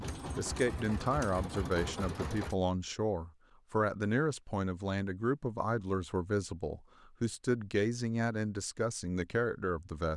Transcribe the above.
escaped entire observation of the people on shore, for at the nearest point of land a group of idlers were visible, who stood gazing at and discussing the character of the vessel.